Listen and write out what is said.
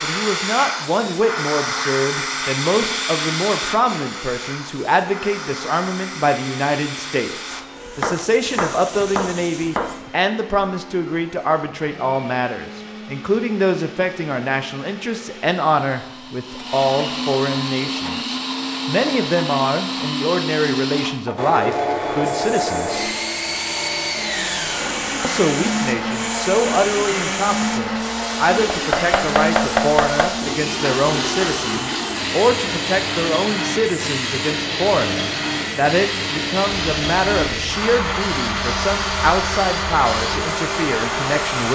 But he was not one whit more absurd than most of the more prominent persons who advocate disarmament by the United States, the cessation of upbuilding the Navy, and the promise to agree to arbitrate all matters, including those affecting our national interests and honor, with all foreign nations. Many of them are, in the ordinary relations of life, good citizens. Also weak nations so utterly incompetent either to protect the rights of foreigners against their own citizens, or to protect their own citizens against foreigners, that it becomes a matter of sheer duty for some outside power to interfere in connection with